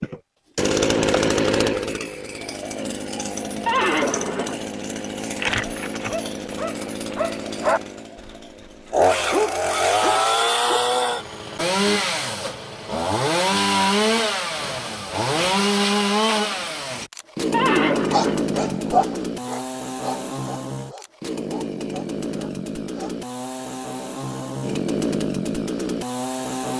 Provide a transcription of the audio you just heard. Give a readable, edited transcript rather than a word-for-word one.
(no speech)